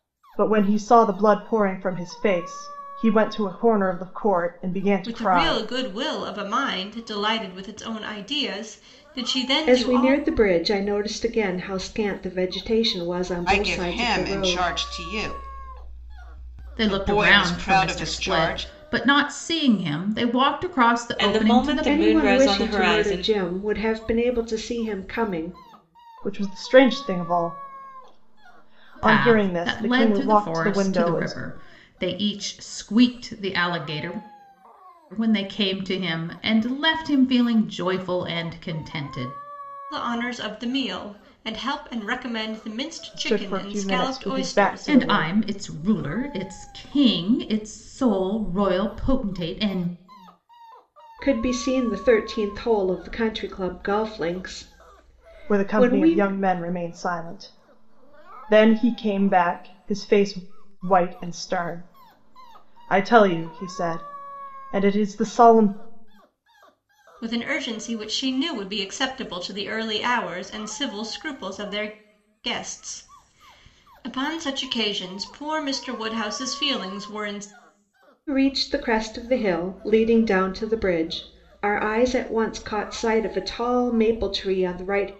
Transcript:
But when he saw the blood pouring from his face, he went to a corner of the court and began to cry. With the real good-will of a mind delighted with its own ideas, did she then As we neared the bridge, I noticed again how scant the vegetation was on both sides of the road. I give him in charge to you. They looked around for Mr. Split, but not seeing him, they walked across the opening to the moment the moon rose on the horizon, Jim would have been able to see him coming, which was the strangest thing of all. On hearing this, the king walked to the window to the river. They each squeaked the alligator when they came to him, and left him feeling joyful and contented. The honors of the meal, and help and recommend the minced chicken and scalloped oysters. And I'm its ruler, its king, its sole royal potentate, and could be seen the 13th hole of the country club golf links, where the company of young men remained silent. Then he came back, his face white and stern. I tell you, he said, and it is the solemn... With an urgency which she knew would be acceptable to the early hours and civil scruples of their guests. Upon such occasions, poor Mr. Woodhouse's feelings were in... We reached the crest of the hill, leading down to the bridge. Our eyes at once caught sight of a tall maple tree on the right